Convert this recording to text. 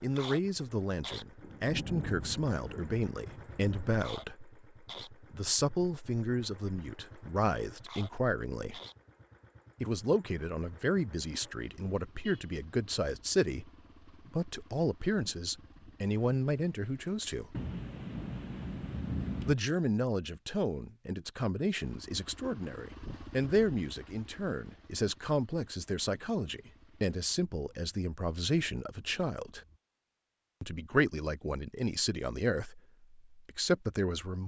In the rays of the lantern, Ashton-Kirk smiled urbanely and bowed. The supple fingers of the mute writhed inquiringly. It was located on a very busy street in what appeared to be a good-sized city, but to all appearances, anyone might enter who chose to. The German knowledge of tone and its combinations is extraordinary, and their music, in turn, is as complex as their psychology, and as simple as the improvisation of a child. To be greatly like one in any city on the earth, except that there was